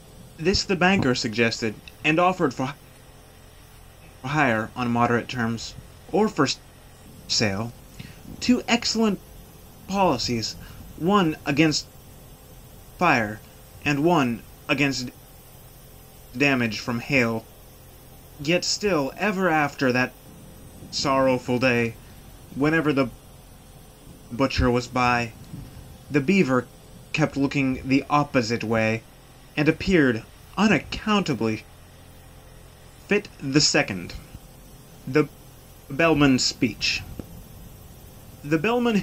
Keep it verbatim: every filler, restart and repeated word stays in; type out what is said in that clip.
This the banker suggested, and offered for hire on moderate terms, or for sale, two excellent policies, one against fire, and one against damage from hail. Yet still, ever after that sorrowful day, whenever the butcher was by, the beaver kept looking the opposite way, and appeared unaccountably fit the second. The Bellman's speech. The bellman